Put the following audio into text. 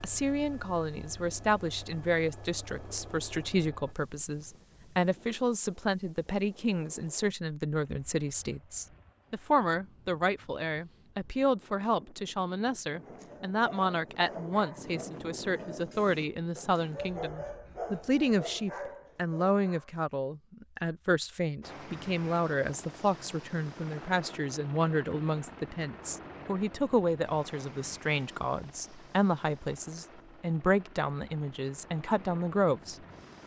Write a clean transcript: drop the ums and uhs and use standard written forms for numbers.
Assyrian colonies were established in various districts for strategical purposes, and officials supplanted the petty kings in certain of the northern city-states. The former, the rightful heir, appealed for help to Shalmaneser, and that monarch at once hastened to assert his authority in the southern kingdom. The bleating of sheep and lowing of cattle, at first faint, became louder as the flocks returned from their pastures and wandered amongst the tents. For he took away the altars of the strange gods, and the high places, and brake down the images, and cut down the groves.